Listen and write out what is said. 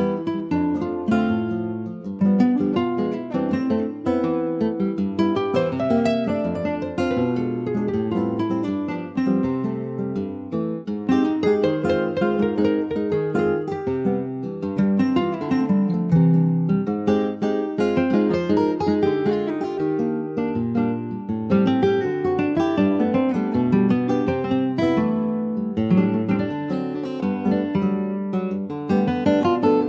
(no speech)